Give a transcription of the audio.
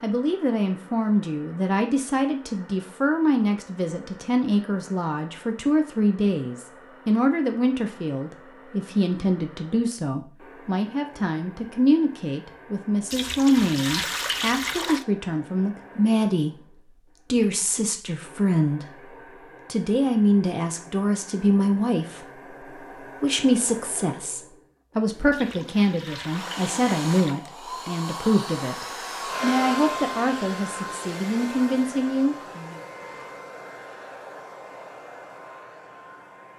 I believe that I informed you that I decided to defer my next visit to 10 Acres Lodge for 2 or 3 days, in order that Winterfield, if he intended to do so, might have time to communicate with Mrs. Romaine after his return from the... Maddie, dear sister friend, today I mean to ask Doris to be my wife. Wish me success. I was perfectly candid with him. I said I knew it, and approved of it. May I hope that Arthur has succeeded in convincing you?